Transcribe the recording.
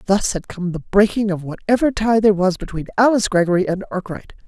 Thus had come the breaking of whatever tie there was between Alice Greggory and Arkwright.